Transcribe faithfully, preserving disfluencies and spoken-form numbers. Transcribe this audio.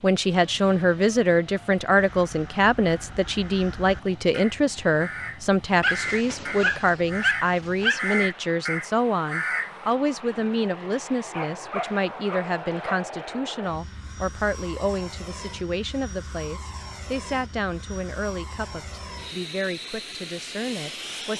When she had shown her visitor different articles in cabinets that she deemed likely to interest her, some tapestries, wood carvings, ivories, miniatures, and so on, always with a mien of listlessness which might either have been constitutional or partly owing to the situation of the place, they sat down to an early cup of tea. To be very quick to discern it was